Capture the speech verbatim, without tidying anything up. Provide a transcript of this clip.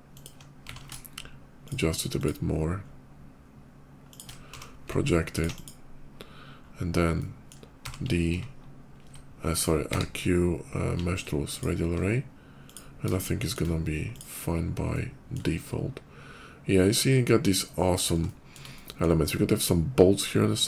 Adjust it a bit more. Project it. And then D, uh, sorry, uh, Q uh, mesh tools radial array. And I think it's gonna be fine by default. Yeah, you see you got these awesome elements. We could have some bolts here on the